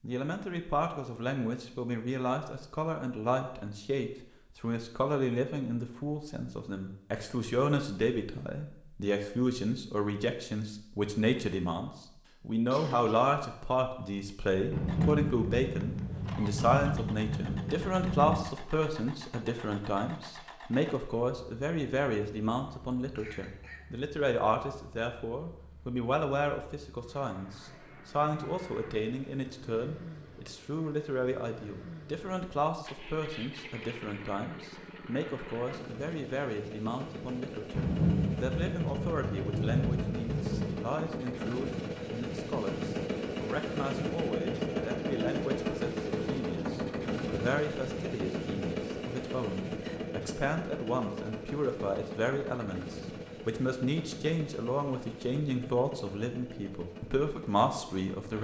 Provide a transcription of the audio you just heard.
The elementary particles of language will be realized as colour and light and shade through his scholarly living in the full sense of them. Exclusiones debitae, the exclusions or rejections which nature demands, we know how large a part these play, according to Bacon, in the science of nature. Different classes of persons at different times make of course very various demands upon literature. The literary artist, therefore, will be well aware of physical science, science also attaining in its turn its true literary ideal. Different classes of persons at different times make of course very various demands upon literature. That living authority which language needs lies in truth in its scholars, recognizing always that every language possesses a genius, a very fastidious genius of its own, expand at once and purify its very elements, which must needs change along with the changing thoughts of living people. Perfect mastery of the